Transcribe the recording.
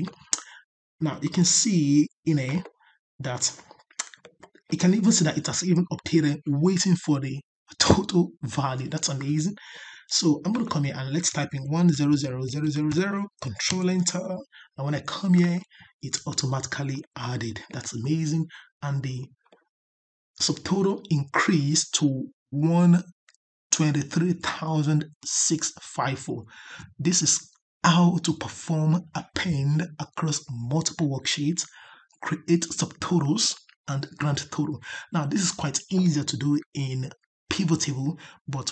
Now you can see in here that you can even see that it has even updated, waiting for the total value. That's amazing. So I'm going to come here and let's type in 100000, control enter, and when I come here, it's automatically added. That's amazing. And the subtotal increased to 123,654. This is how to perform append across multiple worksheets, create subtotals, and grand total. Now this is quite easier to do in pivot table, but